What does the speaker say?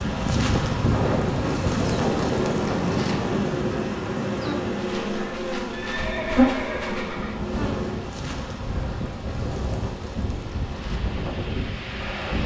(no speech)